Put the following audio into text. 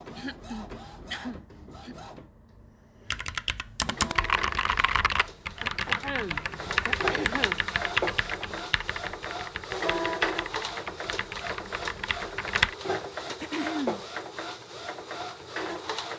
(no speech)